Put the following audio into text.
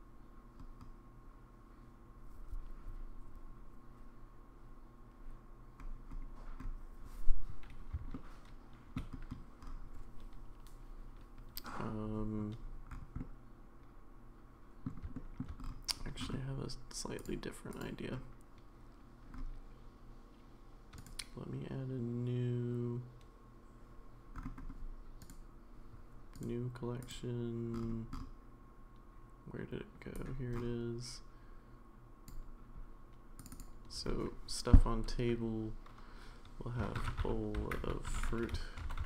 Actually, I have a slightly different idea. Let me add a new collection. Where did it go? Here it is. So stuff on table will have bowl of fruit